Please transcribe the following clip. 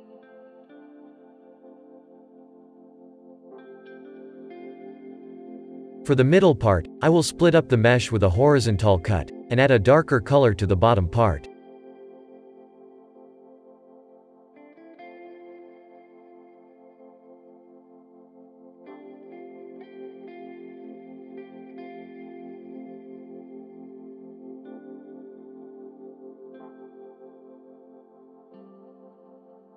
For the middle part, I will split up the mesh with a horizontal cut, and add a darker color to the bottom part.